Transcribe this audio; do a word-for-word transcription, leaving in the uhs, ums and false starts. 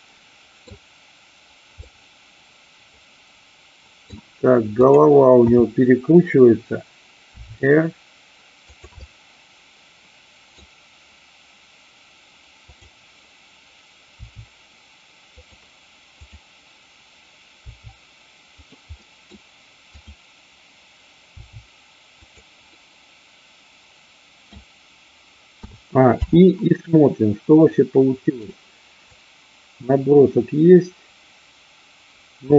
Так, голова у него перекручивается. R. А, и, и смотрим, что вообще получилось. Набросок есть.